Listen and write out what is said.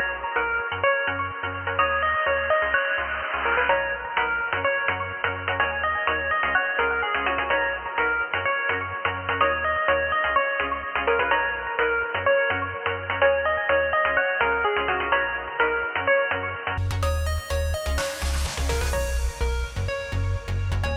(no speech)